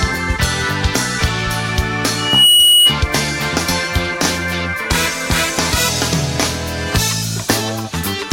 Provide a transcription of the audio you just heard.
(no speech)